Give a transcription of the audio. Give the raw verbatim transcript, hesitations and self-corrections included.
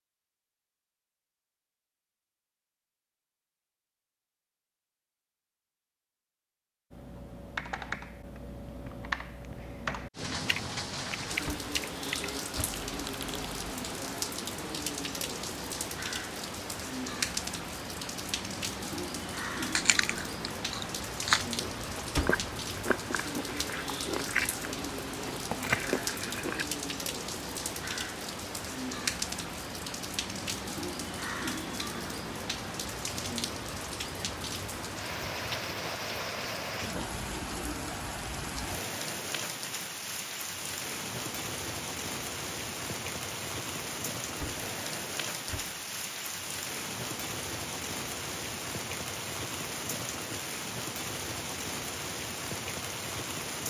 (no speech)